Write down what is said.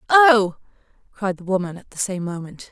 "Oh!" cried the woman at the same moment.